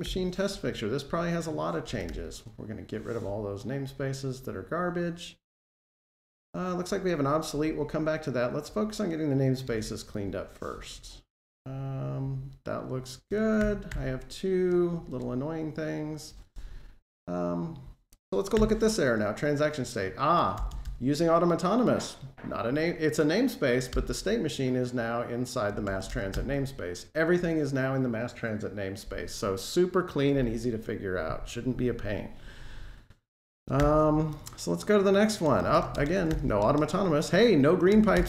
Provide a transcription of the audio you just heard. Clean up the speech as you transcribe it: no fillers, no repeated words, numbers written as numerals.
machine test fixture. This probably has a lot of changes. We're going to get rid of all those namespaces that are garbage. Looks like we have an obsolete. We'll come back to that. Let's focus on getting the namespaces cleaned up first. That looks good. I have 2 little annoying things. So let's go look at this error now. Transaction state. Using autonomous. Not a name. It's a namespace, but the state machine is now inside the mass transit namespace. Everything is now in the mass transit namespace. So super clean and easy to figure out. Shouldn't be a pain. So let's go to the next one. Again, no autonomous. Hey, no green pipes